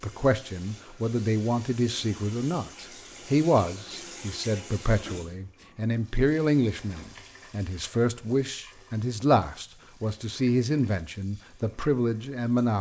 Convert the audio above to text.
the question whether they wanted his secret or not. He was, he said perpetually, an Imperial Englishman, and his first wish and his last was to see his invention the privilege and monopoly